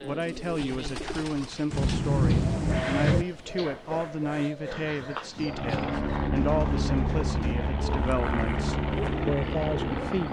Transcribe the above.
What I tell you is a true and simple story, and I leave to it all the naivete of its details, and all the simplicity of its developments. For 1,000 feet,